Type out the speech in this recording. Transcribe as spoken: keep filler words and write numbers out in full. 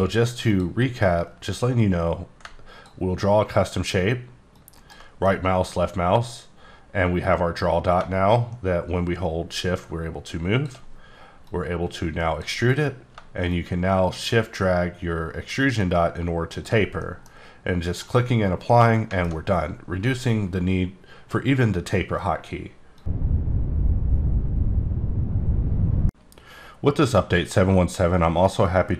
So just to recap, just letting you know, we'll draw a custom shape, right mouse, left mouse, and we have our draw dot now that when we hold shift, we're able to move. We're able to now extrude it, and you can now shift drag your extrusion dot in order to taper, and just clicking and applying, and we're done, reducing the need for even the taper hotkey. With this update seven one seven, I'm also happy